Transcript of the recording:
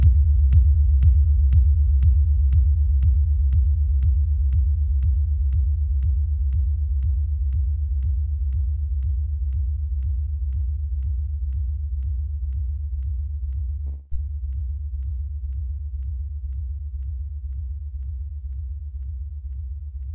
(no speech)